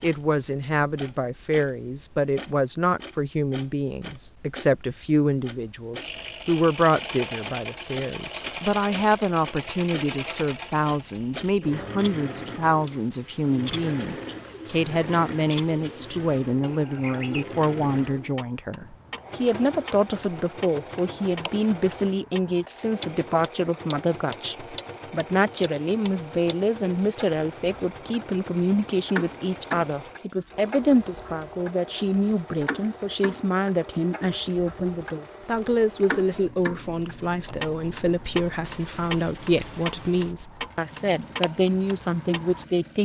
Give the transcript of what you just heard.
It was inhabited by fairies, but it was not for human beings, except a few individuals who were brought thither by the fairies. But I have an opportunity to serve thousands, maybe hundreds of thousands of human beings. Kate had not many minutes to wait in the living room before Wander joined her. He had never thought of it before, for he had been busily engaged since the departure of Mother Gutch. But naturally, Miss Bayliss and Mr. Elphick would keep in communication with each other. It was evident to Spargo that she knew Brayton, for she smiled at him as she opened the door. Douglas was a little overfond of life though, and Philip here hasn't found out yet what it means. I said that they knew something which they think